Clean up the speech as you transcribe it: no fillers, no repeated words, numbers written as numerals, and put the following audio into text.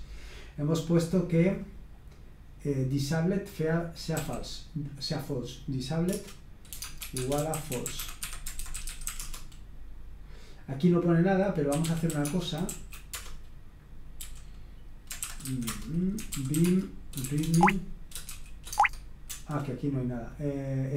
Hemos puesto que disabled sea false. Disabled igual a false. Aquí no pone nada, pero vamos a hacer una cosa. Beam readme. Que aquí no hay nada.